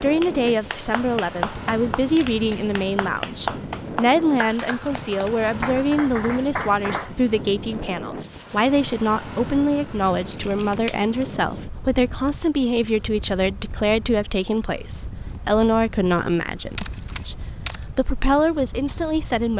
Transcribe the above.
During the day of December 11th, I was busy reading in the main lounge. Ned Land and Conseil were observing the luminous waters through the gaping panels, why they should not openly acknowledge to her mother and herself what their constant behavior to each other declared to have taken place. Eleanor could not imagine. The propeller was instantly set in motion.